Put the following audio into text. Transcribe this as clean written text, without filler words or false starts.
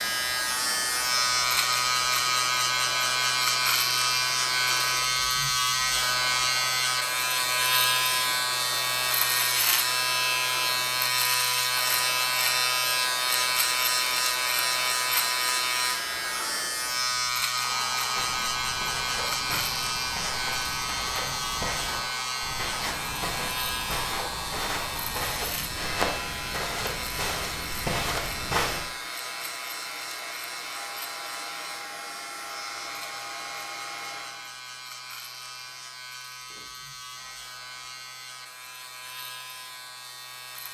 (no speech)